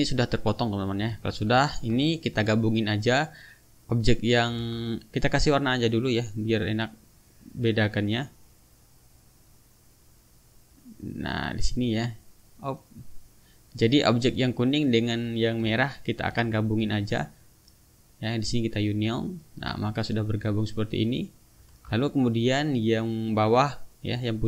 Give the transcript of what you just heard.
Ini sudah terpotong teman-teman ya. Kalau sudah, ini kita gabungin aja objek yang kita kasih warna aja dulu ya, biar enak bedakannya. Nah, di sini ya. Jadi objek yang kuning dengan yang merah kita akan gabungin aja. Ya, di sini kita union. Nah, maka sudah bergabung seperti ini. Lalu kemudian yang bawah ya, yang